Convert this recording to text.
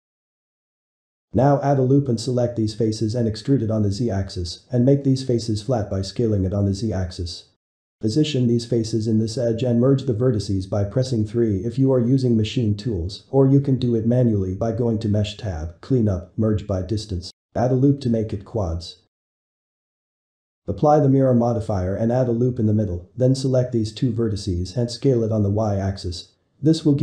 Now add a loop and select these faces and extrude it on the Z-axis, and make these faces flat by scaling it on the Z-axis. Position these faces in this edge and merge the vertices by pressing 3 if you are using machine tools, or you can do it manually by going to Mesh tab, Clean Up, Merge by Distance. Add a loop to make it quads. Apply the mirror modifier and add a loop in the middle, then select these two vertices and scale it on the Y-axis. This will